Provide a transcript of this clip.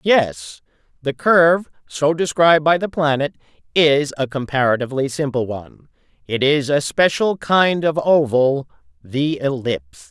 Yes, the curve, so described by the planet, is a comparatively simple one. It is a special kind of oval, the ellipse.